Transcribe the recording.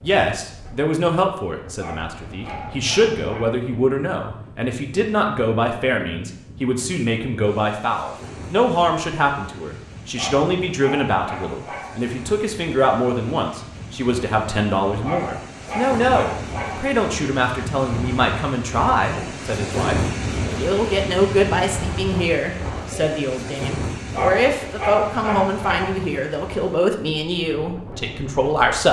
Yes, there was no help for it, said the Master Thief. He should go whether he would or no, and if he did not go by fair means, he would soon make him go by foul. No harm should happen to her. She should only be driven about a little, and if he took his finger out more than once, she was to have $10 more. No, pray don't shoot him after telling him he might come and try, said his wife. You'll get no good by sleeping here, said the old dame. For if the folk come home and find you here, they'll kill both me and you. Take control ourselves.